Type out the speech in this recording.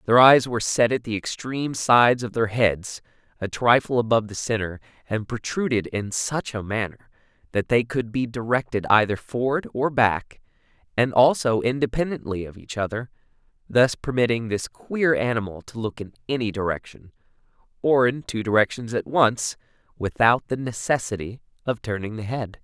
Their eyes were set at the extreme sides of their heads, a trifle above the center, and protruded in such a manner that they could be directed either forward or back, and also independently of each other, thus permitting this queer animal to look in any direction, or in 2 directions at once, without the necessity of turning the head.